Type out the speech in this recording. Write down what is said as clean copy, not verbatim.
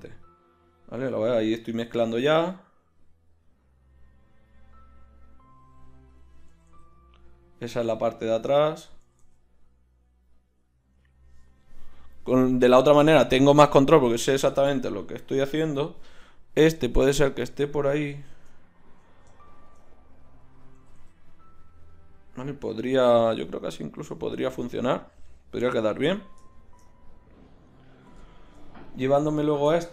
Vale, ahí estoy mezclando ya. Esa es la parte de atrás. De la otra manera tengo más control porque sé exactamente lo que estoy haciendo. Este puede ser que esté por ahí. Vale, podría... Yo creo que así incluso podría funcionar. Podría quedar bien. Llevándome luego a esto.